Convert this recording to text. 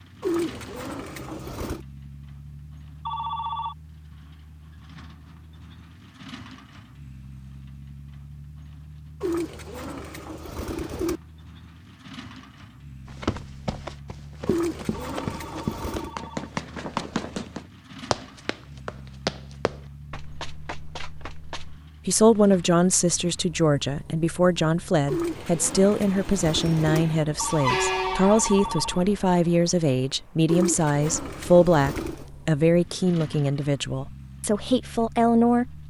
He sold one of John's sisters to Georgia, and before John fled, had still in her possession 9 head of slaves. Charles Heath was 25 years of age, medium size, full black, a very keen-looking individual. So hateful, Eleanor.